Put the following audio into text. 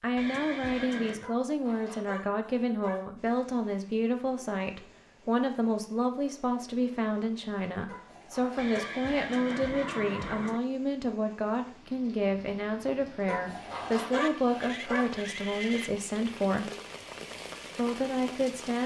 I am now writing these closing words in our God-given home, built on this beautiful site, one of the most lovely spots to be found in China. So from this quiet mountain retreat, a monument of what God can give in answer to prayer, this little book of prayer testimonies is sent forth, so that I could stand